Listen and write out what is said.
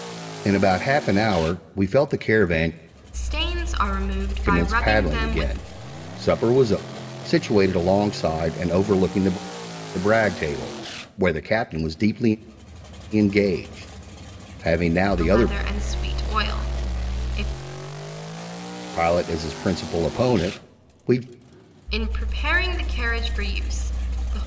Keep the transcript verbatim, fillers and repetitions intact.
In about half an hour, we felt the caravan stains are removed by rubbing paddling them again. Supper was up, situated alongside and overlooking the, the brag table, where the captain was deeply engaged, having now the, the other and sweet oil. If pilot as his principal opponent. We in preparing the carriage for use,